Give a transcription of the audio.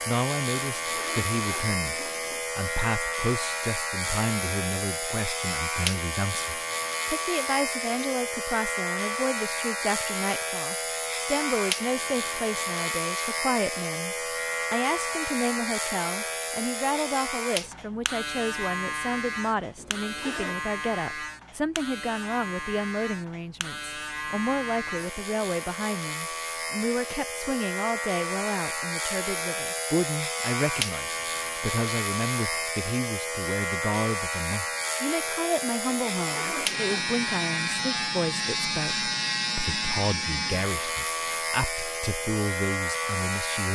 Now I noticed that he returned, and passed close just in time to hear Millard's question and Kennedy's answer. Take the advice of Angelo Caprasso and avoid the streets after nightfall. Stambo is no safe place nowadays for quiet men. I asked him to name a hotel, and he rattled off a list from which I chose one that sounded modest and in keeping with our get-up. Something had gone wrong with the unloading arrangements, or more likely with the railway behind them, and we were kept swinging all day well out in the turbid river. Gordon I recognized, because I remembered that he was to wear the garb of a monk. You may call it my humble home. It was Blenkiron's sweet voice that spoke. The tawdry garrison, apt to fool those uninitiated.